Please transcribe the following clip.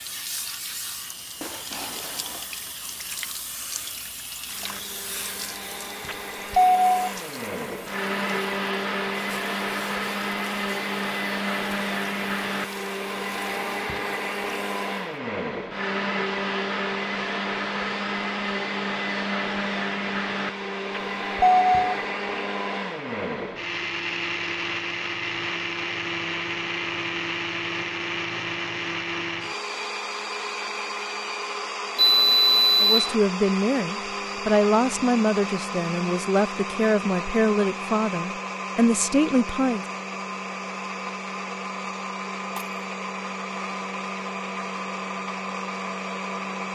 Was to have been married, but I lost my mother just then and was left the care of my paralytic father and the stately pines.